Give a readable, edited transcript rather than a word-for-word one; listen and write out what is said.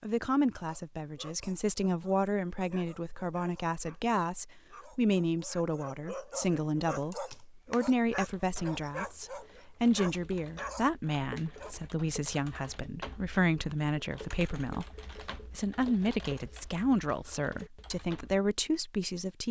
Of the common class of beverages consisting of water impregnated with carbonic acid gas, we may name soda water, single and double, ordinary effervescing draughts, and ginger beer. "That man," said Louise's young husband, referring to the manager of the paper mill, "is an unmitigated scoundrel, sir." To think that there were 2 species of tea